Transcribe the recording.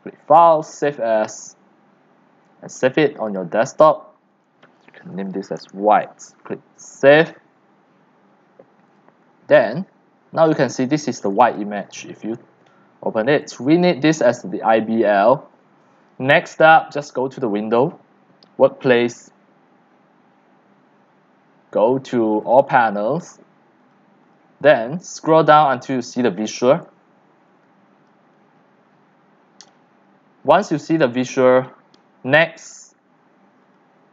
Click File, Save As, and save it on your desktop. You can name this as white. Click Save. Then, now you can see this is the white image. If you open it, rename this as the IBL. Next up, just go to the window, Workplace, go to All Panels, then scroll down until you see the visual. Once you see the visual, next,